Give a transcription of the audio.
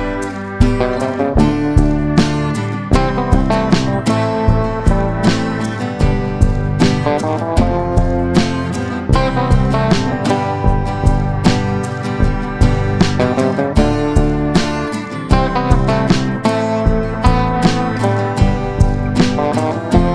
(no speech)